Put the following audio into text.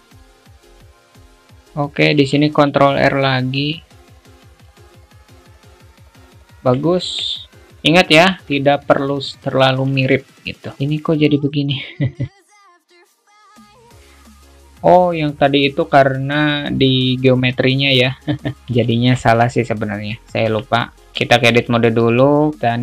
Oke, di sini Ctrl R lagi. Bagus. Ingat ya, tidak perlu terlalu mirip gitu. Ini kok jadi begini? Oh, yang tadi itu karena di geometrinya ya. Jadinya salah sih sebenarnya. Saya lupa. Kita ke edit mode dulu dan